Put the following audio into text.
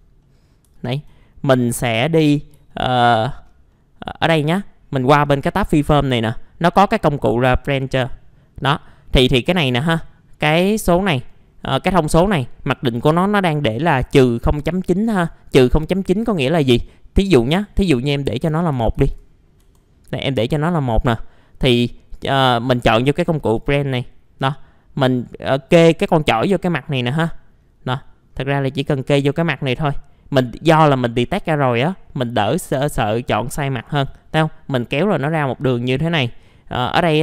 Này, mình sẽ đi ở đây nhá. Mình qua bên cái tab Freeform này nè, nó có cái công cụ là Printer. Đó, thì cái này nè ha, cái số này, cái thông số này, mặc định của nó đang để là trừ 0.9 ha. Trừ 0.9 có nghĩa là gì? Thí dụ nhá, thí dụ như em để cho nó là 1 đi. Đây, em để cho nó là 1 nè. Thì mình chọn vô cái công cụ Print này. Đó, mình kê cái con chổi vô cái mặt này nè ha. Đó, thật ra là chỉ cần kê vô cái mặt này thôi. Mình do là mình detect ra rồi á, mình đỡ sợ chọn sai mặt hơn. Thấy không? Mình kéo rồi nó ra một đường như thế này. Ở đây